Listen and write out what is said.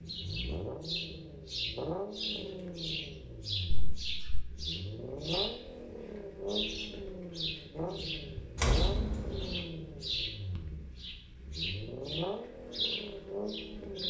(no speech)